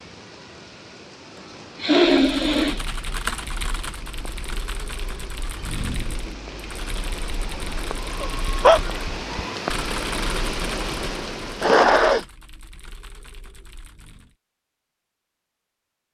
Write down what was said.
(no speech)